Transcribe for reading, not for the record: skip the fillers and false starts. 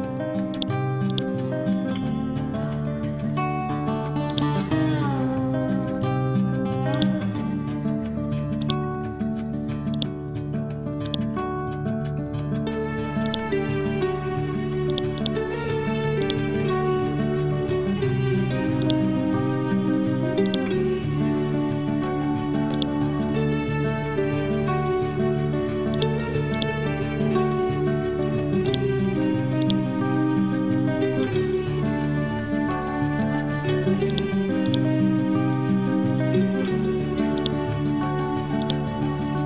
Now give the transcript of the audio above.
(no speech)